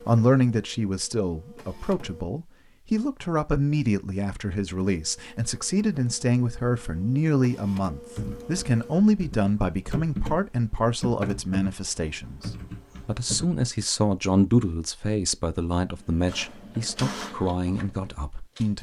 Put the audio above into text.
On learning that she was still approachable, he looked her up immediately after his release and succeeded in staying with her for nearly a month. This can only be done by becoming part and parcel of its manifestations. But as soon as he saw John Doolittle's face by the light of the match, he stopped crying and got up.